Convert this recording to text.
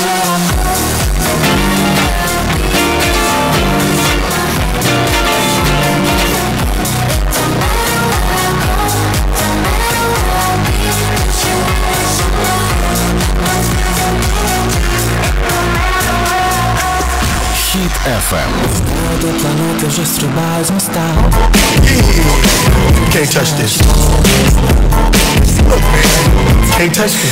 FM. Planety вже стрибають з моста. Can't touch this. Look, man. Can't touch this.